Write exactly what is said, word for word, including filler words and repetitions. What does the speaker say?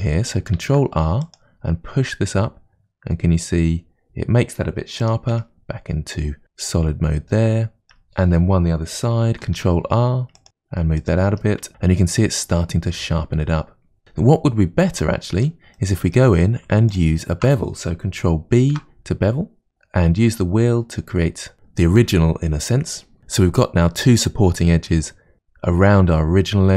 here, so Control R and push this up, and can you see it makes that a bit sharper, back into solid mode there, and then one the other side, Control R and move that out a bit, and you can see it's starting to sharpen it up. What would be better actually is if we go in and use a bevel, so Control B to bevel and use the wheel to create the original in a sense. So we've got now two supporting edges around our original edge.